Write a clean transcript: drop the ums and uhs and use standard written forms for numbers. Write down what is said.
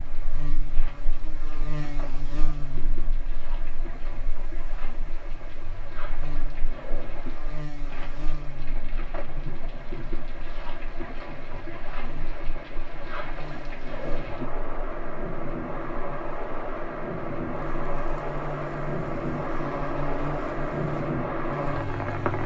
(no speech)